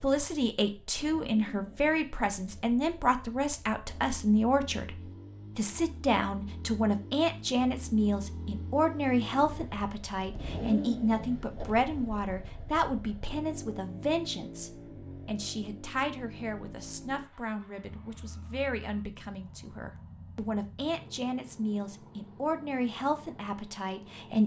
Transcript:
Felicity ate 2 in her very presence and then brought the rest out to us in the orchard. To sit down to one of Aunt Janet's meals in ordinary health and appetite and eat nothing but bread and water, that would be penance with a vengeance. And she had tied her hair with a snuff brown ribbon, which was very unbecoming to her. One of Aunt Janet's meals in ordinary health and appetite and